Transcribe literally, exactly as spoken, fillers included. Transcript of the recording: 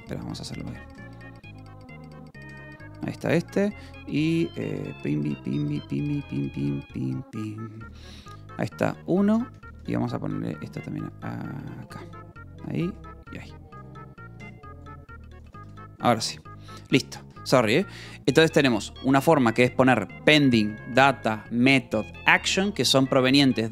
Pero vamos a hacerlo bien. Ahí está este. Y eh, pim, pim, pim, pim, pim, pim, pim, pim. Ahí está uno. Y vamos a ponerle esto también acá. Ahí y ahí. Ahora sí. Listo. Sorry, ¿eh? Entonces tenemos una forma que es poner pending, data, method, action, que son provenientes